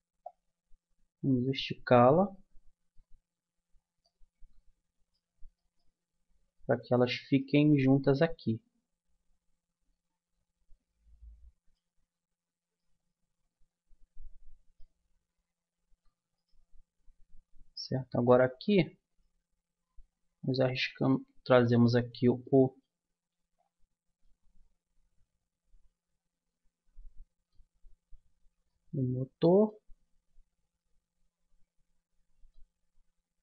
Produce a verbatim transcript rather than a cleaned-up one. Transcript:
Vamos esticá-la para que elas fiquem juntas aqui. Certo? Agora aqui nós arriscamos, trazemos aqui o, o motor.